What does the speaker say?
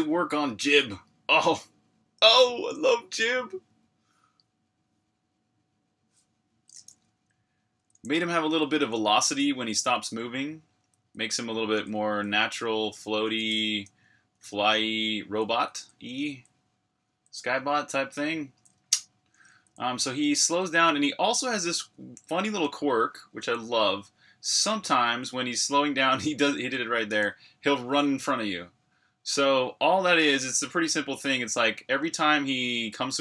work on Jib. Oh, I love Jib. Made him have a little bit of velocity when he stops moving. Makes him a little bit more natural, floaty, fly robot-y, Skybot type thing. So he slows down, and he also has this funny little quirk, which I love. Sometimes when he's slowing down, he did it right there, he'll run in front of you. So all that is, it's a pretty simple thing. It's like every time he comes to